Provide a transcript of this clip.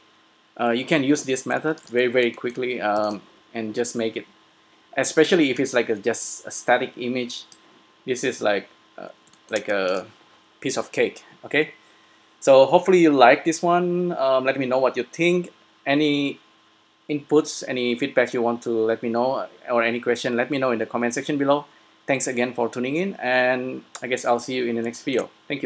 You can use this method very quickly and just make it, especially if it's like just a static image. This is like a piece of cake. Okay, so hopefully you like this one. Let me know what you think. Any inputs, any feedback you want to let me know, or any question, let me know in the comment section below. Thanks again for tuning in, and I guess I'll see you in the next video. Thank you.